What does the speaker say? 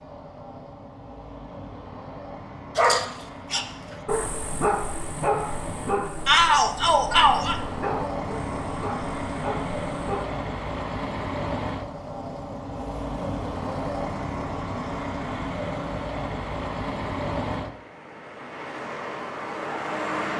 (no speech)